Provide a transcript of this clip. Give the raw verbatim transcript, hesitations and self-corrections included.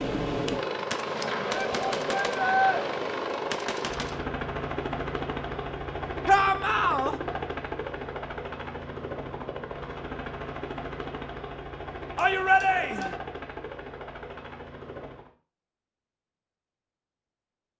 Ready?